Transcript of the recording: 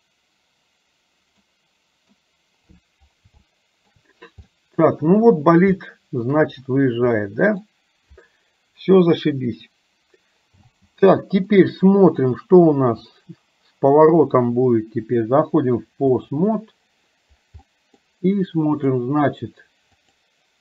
Так, ну вот болит, значит выезжает, да? Все, зашибись. Так, теперь смотрим, что у нас с поворотом будет теперь. Заходим в POS мод и смотрим, значит,